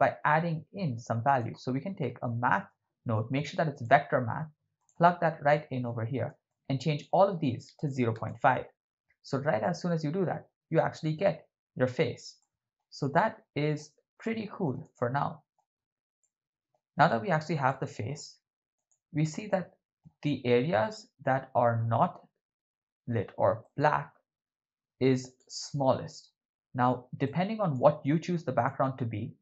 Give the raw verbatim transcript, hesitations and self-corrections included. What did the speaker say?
by adding in some values. So we can take a math node, make sure that it's vector math, plug that right in over here, and change all of these to zero point five. So right as soon as you do that, you actually get your face. So that is pretty cool for now. Now that we actually have the face, we see that the areas that are not lit or black is smallest. Now, depending on what you choose the background to be,